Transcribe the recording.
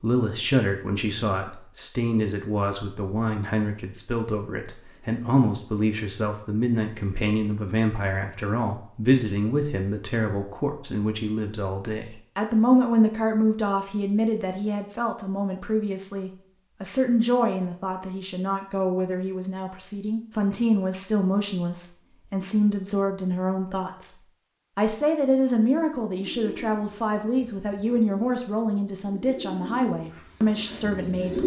Lilith shuddered when she saw it, stained as it was with the wine Heinrich had spilt over it, and almost believed herself the midnight companion of a vampire after all, visiting with him the terrible corpse in which he lived all day. At the moment when the cart moved off he admitted that he had felt, a moment previously, a certain joy in the thought that he should not go whither he was now proceeding. Fantine was still motionless, and seemed absorbed in her own thoughts. "I say that it is a miracle that you should have travelled 5 leagues without you and your horse rolling into some ditch on the highway," the famished servant maid